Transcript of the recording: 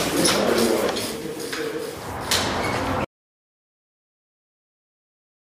(no speech)